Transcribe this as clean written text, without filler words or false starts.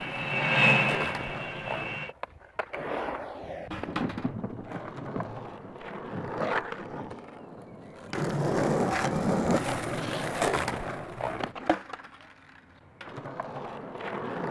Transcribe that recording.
(no speech)